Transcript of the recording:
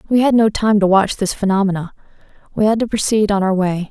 We had no time to watch this phenomena. We had to proceed on our way.